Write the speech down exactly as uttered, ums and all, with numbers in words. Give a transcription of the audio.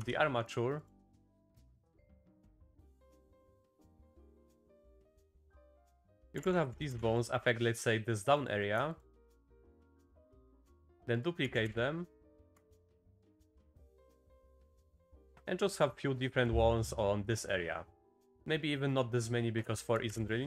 the armature. You could have these bones affect, let's say, this down area. Then duplicate them. And just have few different ones on this area. Maybe even not this many, because four isn't really